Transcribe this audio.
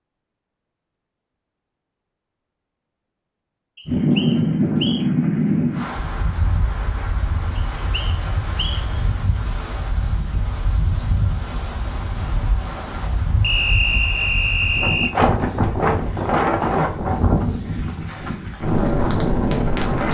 (no speech)